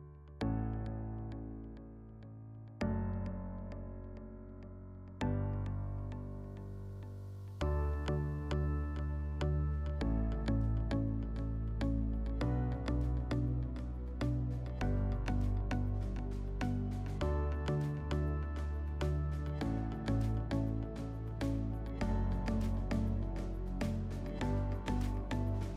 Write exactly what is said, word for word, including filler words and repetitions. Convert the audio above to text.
(no speech)